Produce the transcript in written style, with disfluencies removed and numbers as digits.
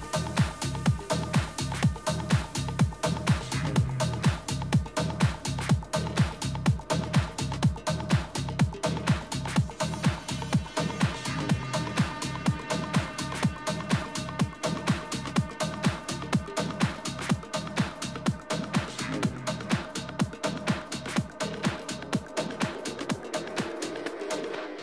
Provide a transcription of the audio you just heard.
(no speech)